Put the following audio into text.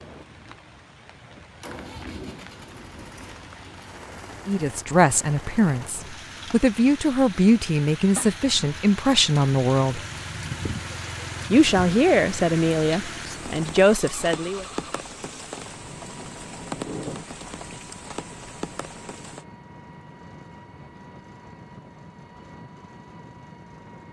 Edith's dress and appearance, with a view to her beauty making a sufficient impression on the world. "You shall hear," said Amelia, and Joseph said Leeway.